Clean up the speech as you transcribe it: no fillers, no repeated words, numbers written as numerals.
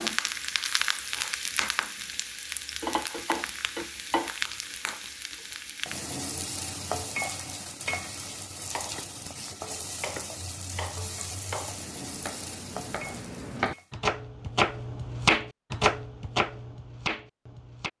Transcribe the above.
(no speech)